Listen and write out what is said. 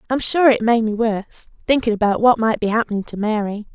I'm sure it made me worse, thinking about what might be happening to Mary.